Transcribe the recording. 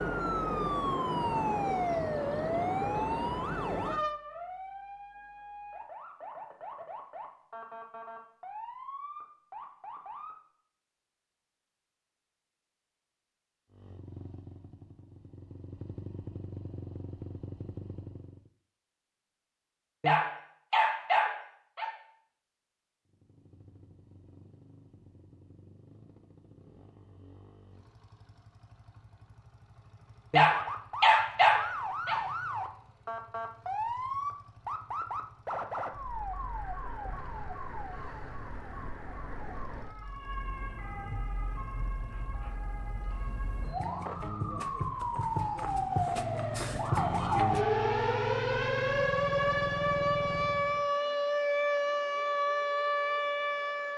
(no speech)